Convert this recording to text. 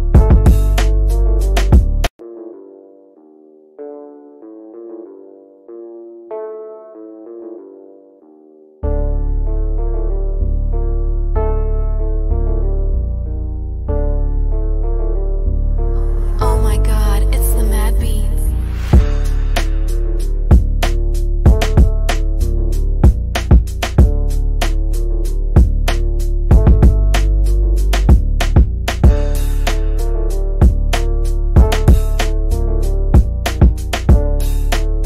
(no speech)